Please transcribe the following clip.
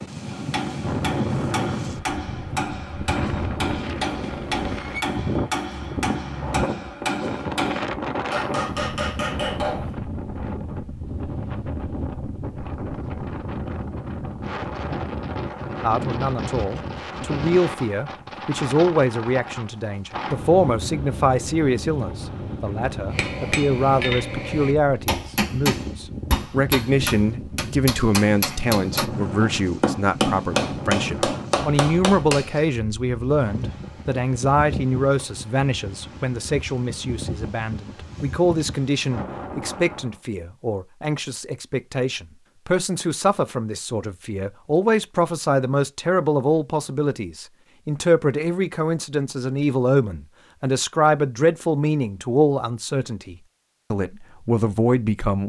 Or none at all, to real fear, which is always a reaction to danger. The former signify serious illness, the latter appear rather as peculiarities, moods. Recognition given to a man's talent or virtue is not properly friendship. On innumerable occasions we have learned that anxiety neurosis vanishes when the sexual misuse is abandoned. We call this condition expectant fear or anxious expectation. Persons who suffer from this sort of fear always prophesy the most terrible of all possibilities, interpret every coincidence as an evil omen, and ascribe a dreadful meaning to all uncertainty. Will the void become